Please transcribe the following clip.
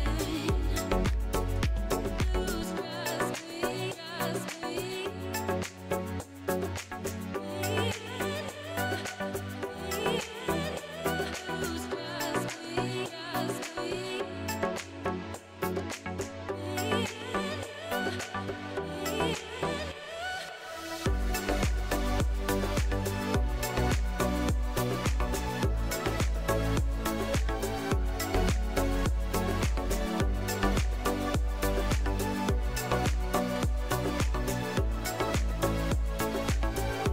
(no speech)